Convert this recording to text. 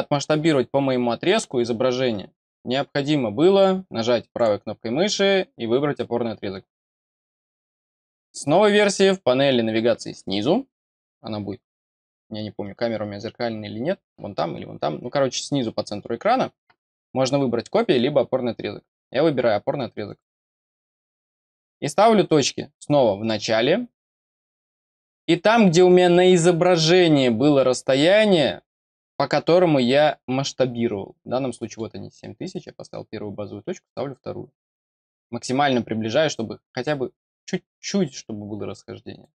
Отмасштабировать по моему отрезку изображение необходимо было нажать правой кнопкой мыши и выбрать опорный отрезок. С новой версии в панели навигации снизу, она будет, я не помню, камера у меня зеркальная или нет, вон там или вон там, ну короче снизу по центру экрана, можно выбрать копию либо опорный отрезок. Я выбираю опорный отрезок. И ставлю точки снова в начале. И там, где у меня на изображении было расстояние, по которому я масштабировал. В данном случае вот они 7000, я поставил первую базовую точку, ставлю вторую. Максимально приближаю, чтобы хотя бы чуть-чуть, чтобы было расхождение.